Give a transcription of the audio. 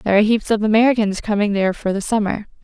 There are heaps of Americans coming there for the summer.